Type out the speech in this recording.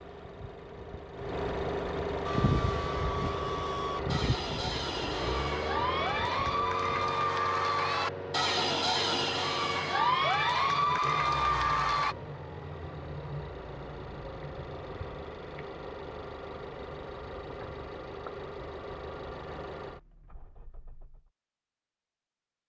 (no speech)